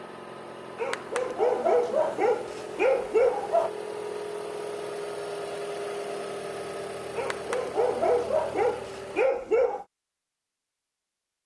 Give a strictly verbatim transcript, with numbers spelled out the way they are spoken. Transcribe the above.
(no speech)